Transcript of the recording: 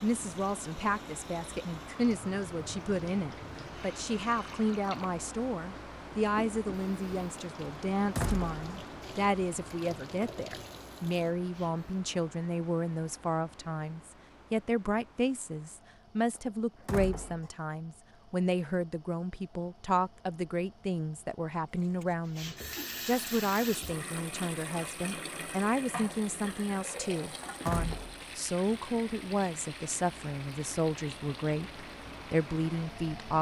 Mrs. Ralston packed this basket and goodness knows what she put in it. But she half cleaned out my store. The eyes of the Lindsay youngsters will dance to mine. That is, if we ever get there. Merry, romping children they were in those far-off times. Yet their bright faces must have looked grave sometimes when they heard the grown people talk of the great things that were happening around them. Just what I was thinking, returned her husband, and I was thinking of something else too. So cold it was that the suffering of the soldiers were great. Their bleeding feet